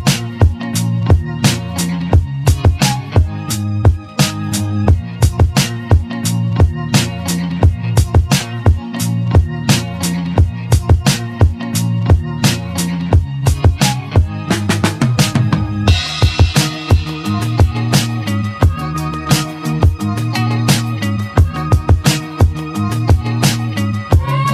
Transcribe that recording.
(no speech)